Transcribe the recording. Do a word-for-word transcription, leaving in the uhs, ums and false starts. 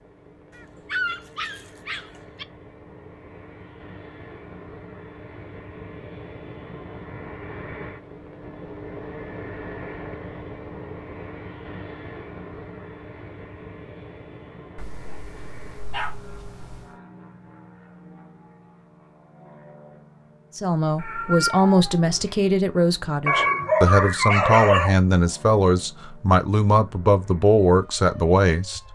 Selmo was almost domesticated at Rose Cottage. The head of some taller hand than his fellows might loom up above the bulwarks at the waist.